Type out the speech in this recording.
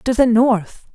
to the north.